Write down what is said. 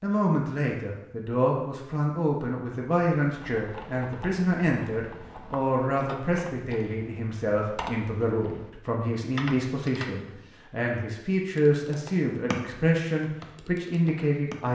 A moment later, the door was flung open with a violent jerk and the prisoner entered, or rather precipitated himself into the room from his indisposition, and his features assumed an expression which indicated